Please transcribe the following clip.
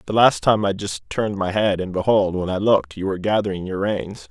The last time I just turned my head, and behold, when I looked, you were gathering your reins.